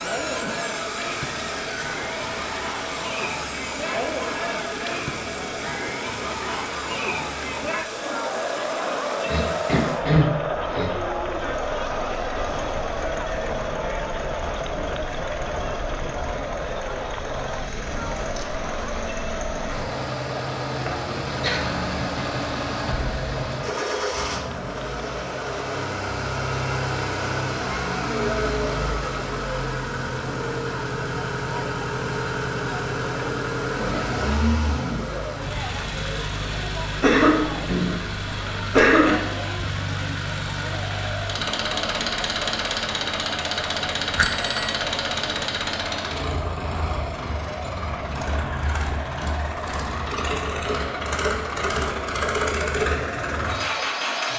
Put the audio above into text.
Oh, oh,